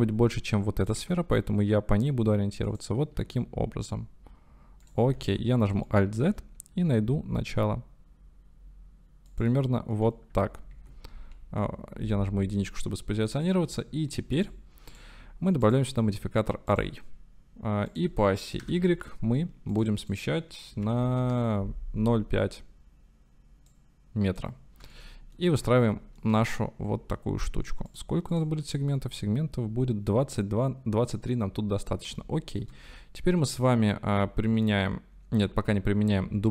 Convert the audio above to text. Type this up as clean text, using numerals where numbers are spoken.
больше, чем вот эта сфера, поэтому я по ней буду ориентироваться вот таким образом. Окей, я нажму Alt-Z и найду начало. Примерно вот так. Я нажму единичку, чтобы спозиционироваться. И теперь мы добавляем сюда модификатор Array. И по оси Y мы будем смещать на 0,5 метра. И выстраиваем нашу вот такую штучку. Сколько у нас будет сегментов? Сегментов будет 22, 23 нам тут достаточно. Окей. Теперь мы с вами применяем, нет, пока не применяем